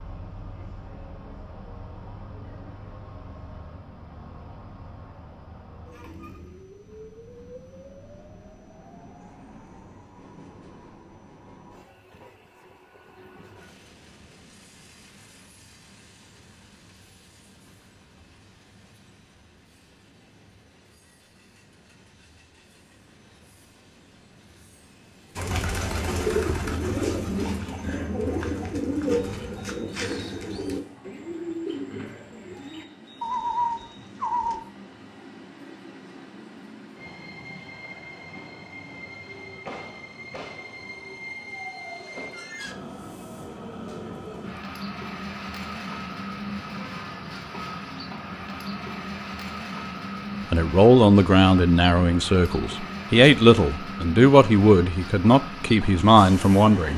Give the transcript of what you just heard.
And it rolled on the ground in narrowing circles. He ate little, and do what he would, he could not keep his mind from wandering.